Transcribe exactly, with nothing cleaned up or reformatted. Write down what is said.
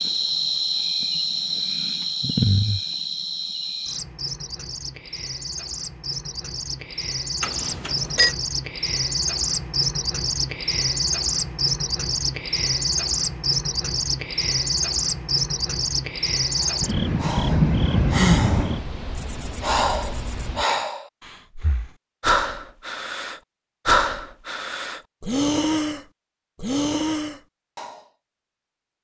(no speech)